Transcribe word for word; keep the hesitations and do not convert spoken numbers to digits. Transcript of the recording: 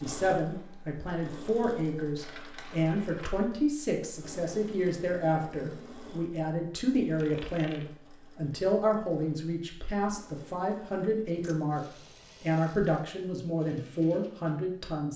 seven, I planted four acres, and for twenty-six successive years thereafter, we added to the area planted until our holdings reached past the five hundred acre mark and our production was more than four hundred tons